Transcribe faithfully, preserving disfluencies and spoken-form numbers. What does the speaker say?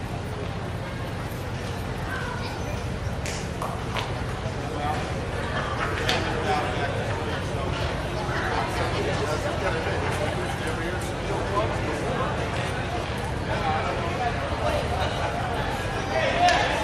(no speech)